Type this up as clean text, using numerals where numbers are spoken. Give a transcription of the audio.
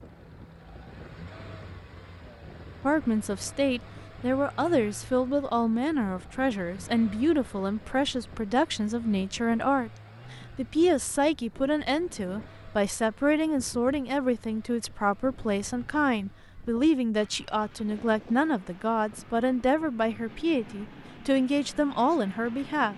Apartments of state, there were others filled with all manner of treasures and beautiful and precious productions of nature and art. The pious Psyche put an end to by separating and sorting everything to its proper place and kind, believing that she ought to neglect none of the gods, but endeavor by her piety to engage them all in her behalf.